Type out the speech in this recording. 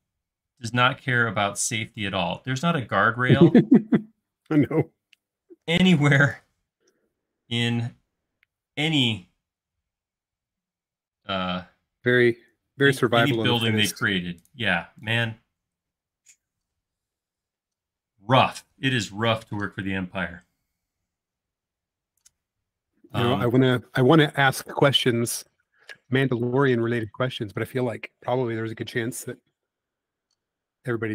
does not care about safety at all. There's not a guardrail I know. Anywhere in any very survival any building they created. Yeah, man. Rough. It is rough to work for the Empire. You know, I want to ask questions, Mandalorian related questions, but I feel like probably there's a good chance that everybody